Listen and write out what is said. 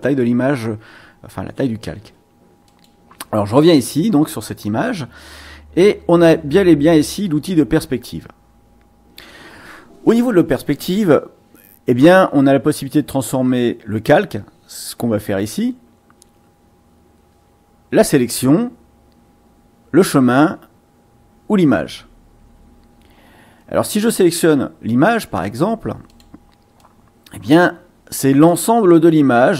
taille de l'image, enfin la taille du calque. Alors je reviens ici, donc sur cette image, et on a bien et bien ici l'outil de perspective. Au niveau de la perspective, eh bien, on a la possibilité de transformer le calque, ce qu'on va faire ici, la sélection, le chemin ou l'image. Alors si je sélectionne l'image, par exemple, eh bien, c'est l'ensemble de l'image